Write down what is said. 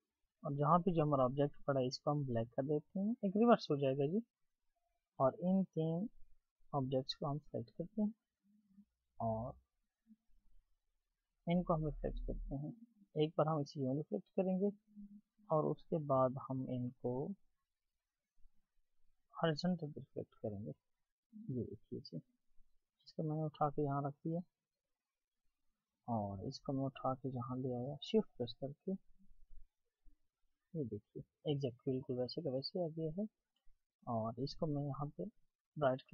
और जहाँ पे जो हमारा ऑब्जेक्ट पड़ा है इसको हम ब्लैक कर देते हैं, एक रिवर्स हो जाएगा जी। और इन 3 ऑब्जेक्ट्स को हम सेलेक्ट करते हैं और इनको हम रिफ्लेक्ट करते हैं। एक बार हम इसी यूँ रिफ्लेक्ट करेंगे और उसके बाद हम इनको हॉरिजॉन्टल रिफ्लेक्ट करेंगे। ये देखिए जी, इसको मैंने उठा के यहाँ रख दिया और इसको मैं उठा के जहाँ ले आया शिफ्ट प्रेस करके, ये देखिए एग्जैक्ट बिल्कुल वैसे का वैसे आ गया है। और इसको मैं यहाँ पे राइट